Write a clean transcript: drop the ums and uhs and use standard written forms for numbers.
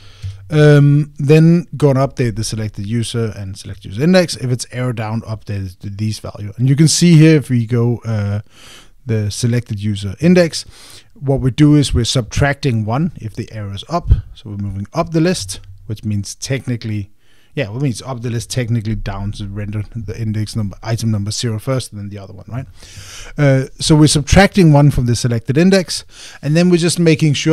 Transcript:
Then go and update the selected user and select user index. If it's error down, update it to these value. And you can see here, if we go the selected user index, what we do is we're subtracting 1 if the error is up. So we're moving up the list, which means technically, which means up the list technically down to render the index number, item number 0 first, and then the other one, right? So we're subtracting 1 from the selected index, and then we're just making sure